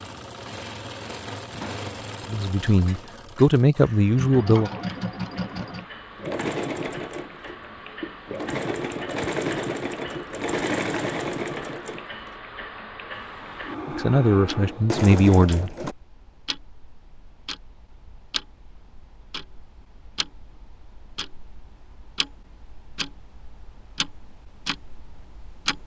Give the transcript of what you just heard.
Between go to make up the usual bill. And other refreshments may be ordered.